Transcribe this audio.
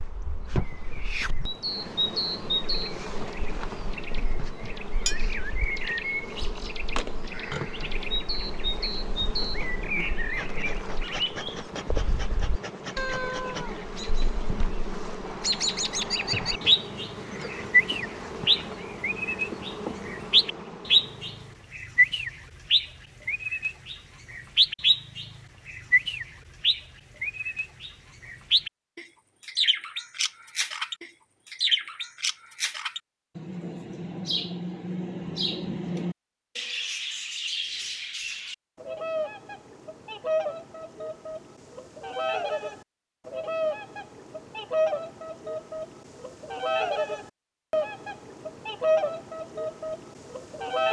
(no speech)